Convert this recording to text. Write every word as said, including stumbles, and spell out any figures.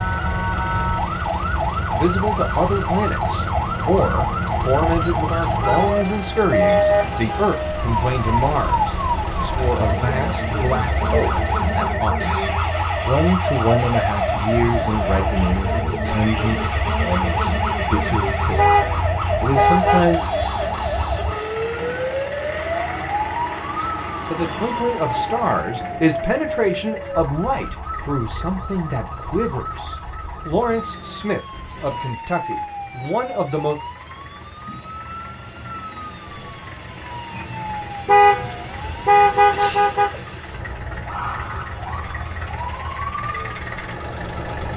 Visible to other planets, or, tormented with our crawlings and scurryings, the Earth complained to Mars, swore a vast black hole at us. One to one and a half years in ripening to a pungent, almost bitter taste. It is sometimes but the twinkling of stars is penetration of light through something that quivers. Lawrence Smith of Kentucky, one of the most